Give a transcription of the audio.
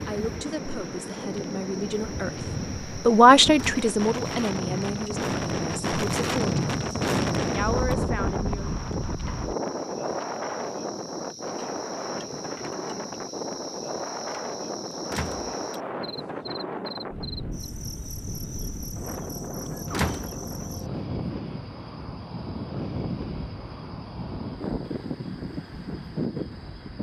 I look to the Pope as the head of my religion on earth. But why should I treat as a mortal enemy a man who does not recognize the Pope's authority? The hour is found in merely...